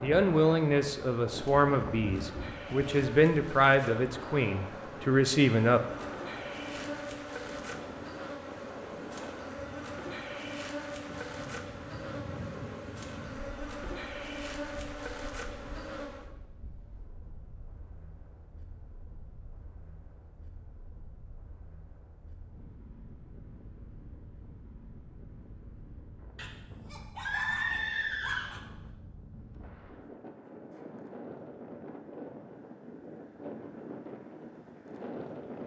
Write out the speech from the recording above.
The unwillingness of a swarm of bees, which has been deprived of its queen, to receive another.